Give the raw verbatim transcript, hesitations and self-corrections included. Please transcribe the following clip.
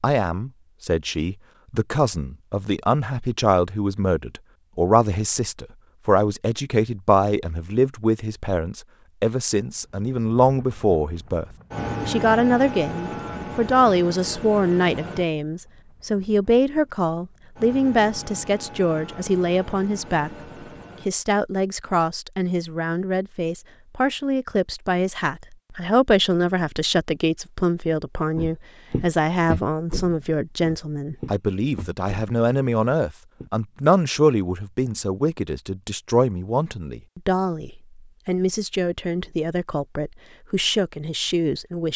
"I am," said she, "the cousin of the unhappy child who was murdered, or rather his sister, for I was educated by and have lived with his parents ever since, and even long before, his birth." She got another game, for Dolly was a sworn knight of dames, so he obeyed her call, leaving Bess to sketch George as he lay upon his back, his stout legs crossed, and his round red face partially eclipsed by his hat. "I hope I shall never have to shut the gates of Plumfield upon you, as I have on some of your gentlemen." "I believe that I have no enemy on earth, and none surely would have been so wicked as to destroy me wantonly." "Dolly," and Missus Joe turned to the other culprit, who shook in his shoes and wished